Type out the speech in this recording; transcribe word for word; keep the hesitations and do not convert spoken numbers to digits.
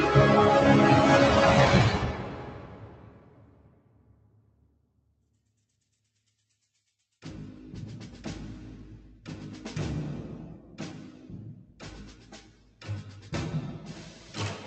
(no speech)